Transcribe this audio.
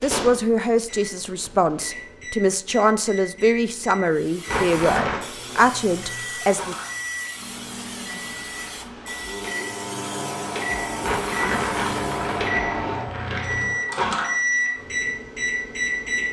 This was her hostess's response to Miss Chancellor's very summary farewell, uttered as the